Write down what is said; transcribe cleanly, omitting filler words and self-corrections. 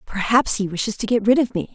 Perhaps he wishes to get rid of me.